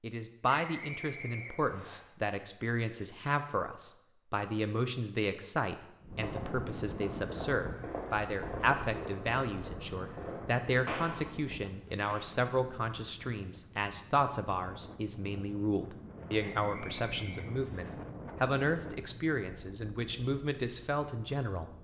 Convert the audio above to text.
It is by the interest and importance that experiences have for us, by the emotions they excite and the purposes they subserve, by their affective values, in short, that their consecution in our several conscious streams as thoughts of ours is mainly ruled. Our perceptions of movement have unearthed experiences in which movement is felt in general